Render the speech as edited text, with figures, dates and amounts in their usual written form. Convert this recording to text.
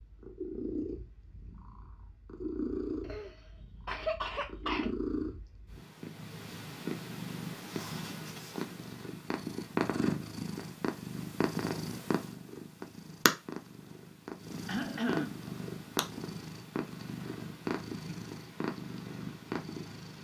(no speech)